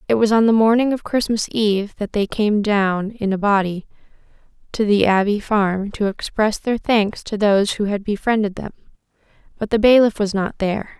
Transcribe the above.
It was on the morning of Christmas Eve that they came down in a body to the Abbey farm to express their thanks to those who had befriended them. But the bailiff was not there.